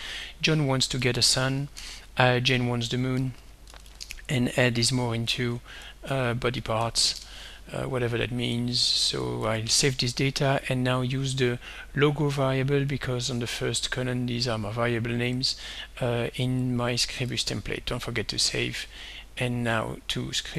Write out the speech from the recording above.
John wants to get a son, Jane wants the moon, and Ed is more into body parts, whatever that means. So I'll save this data and now use the logo variable, because on the first column these are my variable names in my Scribus template. Don't forget to save, and now to Scribus.